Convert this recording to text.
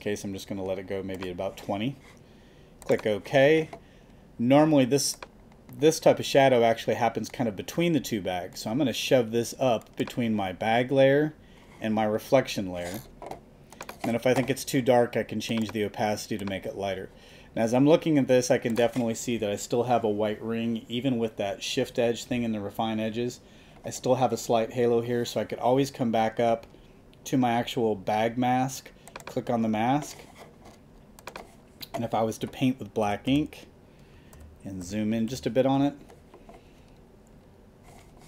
case, I'm just going to let it go maybe at about 20. Click OK. Normally this type of shadow actually happens kind of between the two bags. So I'm going to shove this up between my bag layer and my reflection layer. And if I think it's too dark, I can change the opacity to make it lighter. And as I'm looking at this, I can definitely see that I still have a white ring, even with that shift edge thing in the refine edges. I still have a slight halo here, so I could always come back up to my actual bag mask, click on the mask, and if I was to paint with black ink and zoom in just a bit on it,